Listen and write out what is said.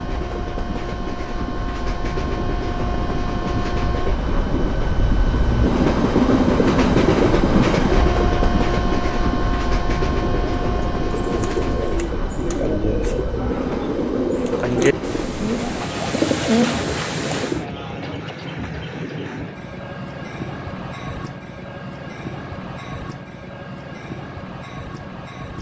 Anjir.